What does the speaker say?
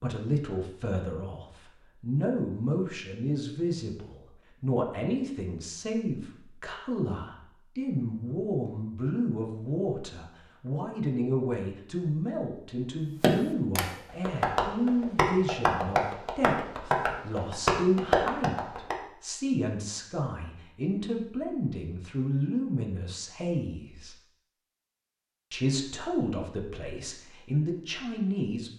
but a little further off no motion is visible, nor anything save colour, dim warm blue of water, widening away to melt into blue of air, in vision of depth, lost in height, sea and sky interblending through luminous haze. 'Tis told of the place in the Chinese